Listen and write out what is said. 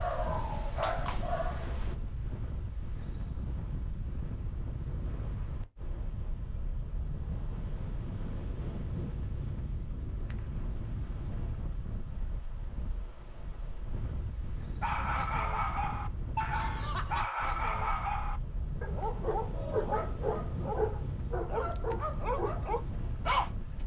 Uh-oh.